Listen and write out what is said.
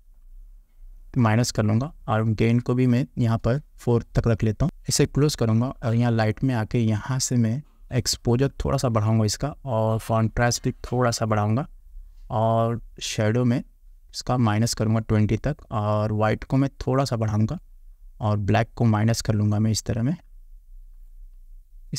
Minus कर लूँगा और गेन को भी मैं यहाँ पर 4 तक रख लेता हूँ। इसे क्लोज करूँगा और यहाँ लाइट में आके यहाँ से मैं एक्सपोजर थोड़ा सा बढ़ाऊँगा इसका, और कॉन्ट्रास्ट भी थोड़ा सा बढ़ाऊँगा, और शेडो में इसका माइनस करूँगा 20 तक, और वाइट को मैं थोड़ा सा बढ़ाऊँगा और ब्लैक को माइनस कर लूँगा मैं इस तरह में।